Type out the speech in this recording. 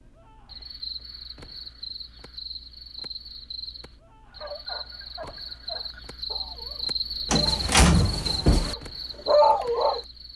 (no speech)